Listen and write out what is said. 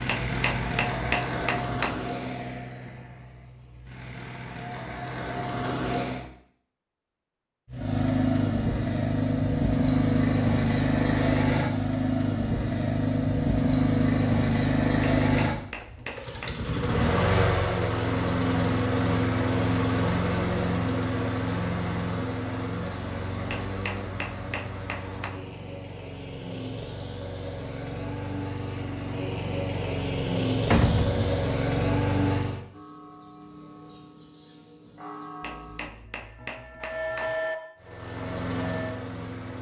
(no speech)